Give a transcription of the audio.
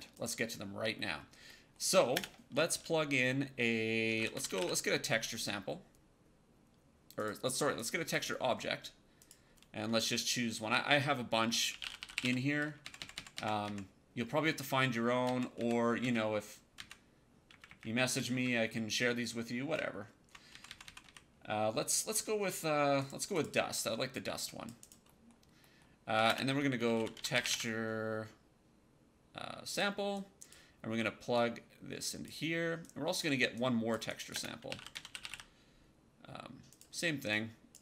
Let's get to them right now. So let's plug in a, let's get a texture sample. Or let's get a texture object. And let's just choose one. I have a bunch in here. You'll probably have to find your own, or, you know, if you message me, I can share these with you, whatever. Let's go with dust. I like the dust one. And then we're gonna go texture sample, and we're gonna plug this into here. And we're also gonna get one more texture sample. Same thing.